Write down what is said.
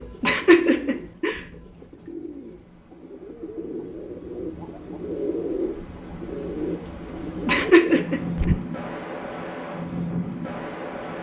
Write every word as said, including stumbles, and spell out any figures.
(no speech)